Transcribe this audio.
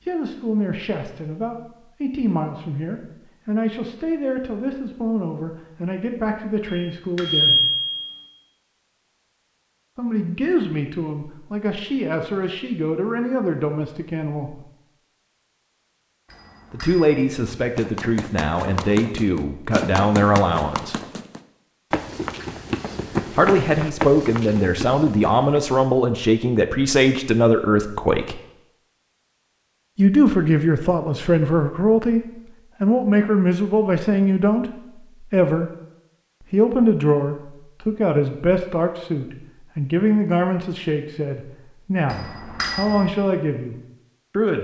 She has a school near Sheston, about 18 miles from here, and I shall stay there till this is blown over and I get back to the training school again. Somebody gives me to him like a she-ass or a she-goat or any other domestic animal. The two ladies suspected the truth now, and they too cut down their allowance. Hardly had he spoken than there sounded the ominous rumble and shaking that presaged another earthquake. You do forgive your thoughtless friend for her cruelty, and won't make her miserable by saying you don't? Ever. He opened a drawer, took out his best dark suit, and giving the garments a shake, said, "Now, how long shall I give you?" "Through it,